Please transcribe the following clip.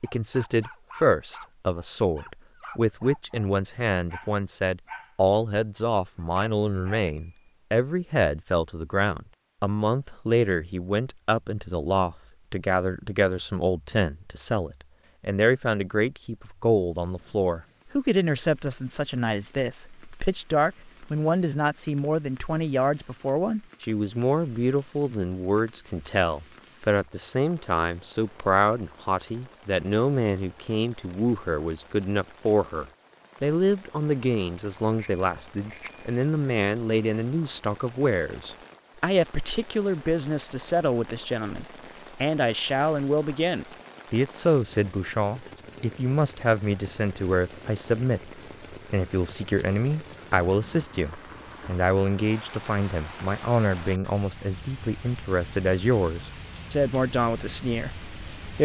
It consisted, first, of a sword, with which in one's hand if one said, "All heads off, mine alone remain," every head fell to the ground. A month later he went up into the loft to gather together some old tin, to sell it, and there he found a great heap of gold on the floor. "Who could intercept us in such a night as this, pitch dark, when one does not see more than 20 yards before one?" She was more beautiful than words can tell, but at the same time so proud and haughty that no man who came to woo her was good enough for her. They lived on the gains as long as they lasted, and then the man laid in a new stock of wares. "I have particular business to settle with this gentleman, and I shall and will begin." "Be it so," said Beauchamp. "If you must have me descend to earth, I submit, and if you will seek your enemy, I will assist you, and I will engage to find him, my honor being almost as deeply interested as yours," said Mordaunt with a sneer.